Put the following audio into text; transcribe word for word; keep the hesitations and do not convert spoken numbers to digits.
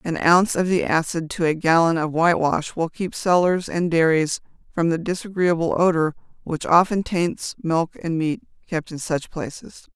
An ounce of the acid to a gallon of whitewash will keep cellars and dairies from the disagreeable odor which often taints milk and meat kept in such places.